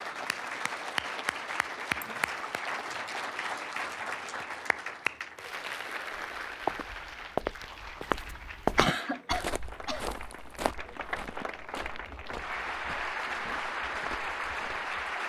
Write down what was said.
(no speech)